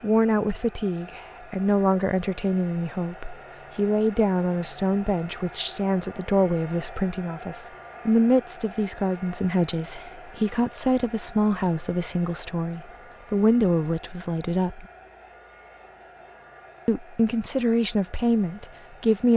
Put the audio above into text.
Worn out with fatigue, and no longer entertaining any hope, he lay down on a stone bench which stands at the doorway of this printing office. In the midst of these gardens and hedges, he caught sight of a small house of a single story, the window of which was lighted up. "In consideration of payment, give me